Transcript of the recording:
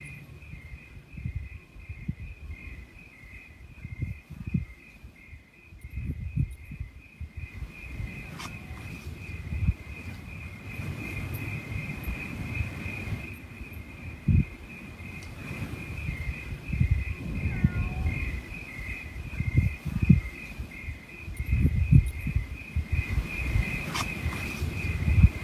(no speech)